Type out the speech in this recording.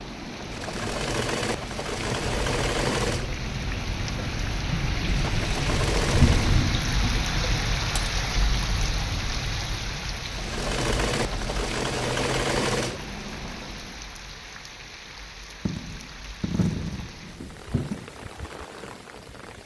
(no speech)